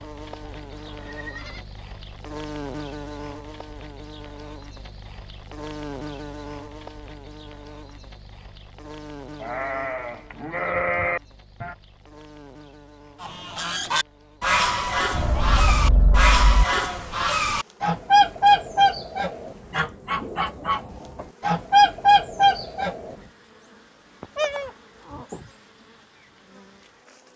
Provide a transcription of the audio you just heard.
(no speech)